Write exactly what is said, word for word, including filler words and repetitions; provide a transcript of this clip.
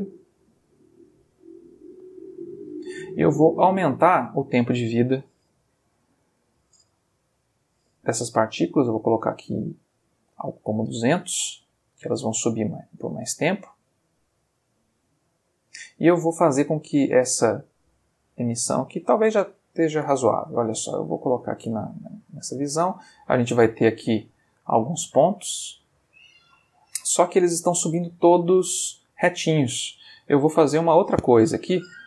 Eu vou aumentar o tempo de vida dessas partículas. Eu vou colocar aqui algo como duzentos, que elas vão subir mais, por mais tempo. E eu vou fazer com que essa emissão, que talvez já esteja razoável. Olha só, eu vou colocar aqui na, nessa visão. A gente vai ter aqui alguns pontos, só que eles estão subindo todos retinhos. Eu vou fazer uma outra coisa aqui.